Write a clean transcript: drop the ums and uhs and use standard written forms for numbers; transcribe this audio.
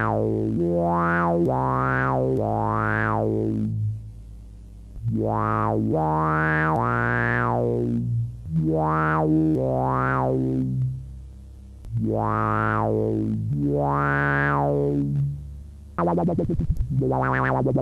(no speech)